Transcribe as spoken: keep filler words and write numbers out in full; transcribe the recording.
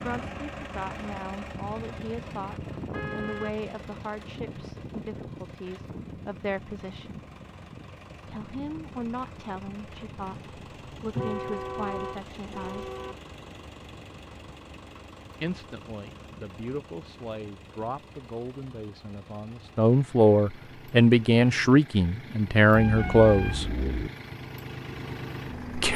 Vronsky forgot now all that he had thought in the way of the hardships and difficulties of their position. Tell him or not tell him, she thought, looking into his quiet, affectionate eyes. Instantly, the beautiful slave dropped the golden basin upon the stone floor and began shrieking and tearing her clothes.